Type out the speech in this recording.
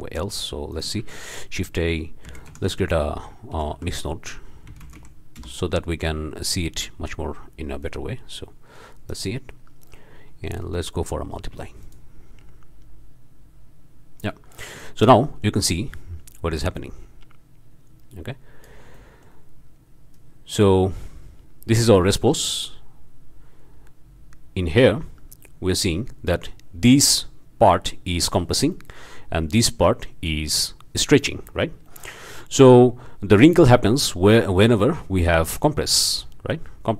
else. So let's see, Shift A, let's get a mix node so that we can see it much more in a better way. So let's see it, and let's go for a multiply. Yeah, so now you can see what is happening. Okay, so this is our response. In here we're seeing that this part is compressing and this part is stretching, right? So the wrinkle happens whenever we have compress, right?